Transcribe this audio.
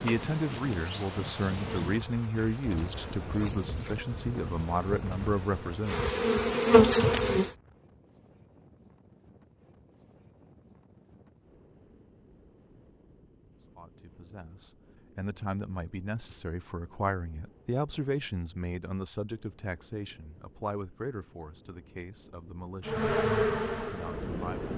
The attentive reader will discern that the reasoning here used to prove the sufficiency of a moderate number of representatives. Ought to possess, and the time that might be necessary for acquiring it. The observations made on the subject of taxation apply with greater force to the case of the militia, not to violence.